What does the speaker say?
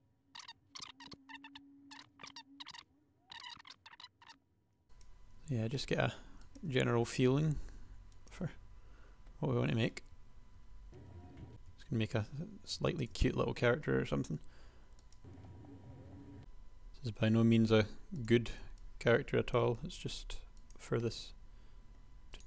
Yeah, just get a general feeling for what we want to make. Just gonna make a slightly cute little character or something. This is by no means a good character at all, it's just for this